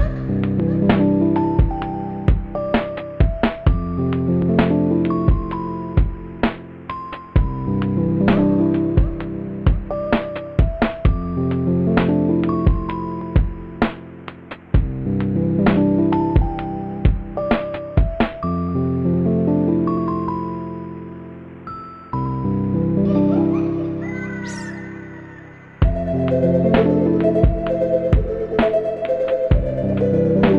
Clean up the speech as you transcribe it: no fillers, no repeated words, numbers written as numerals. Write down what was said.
(no speech)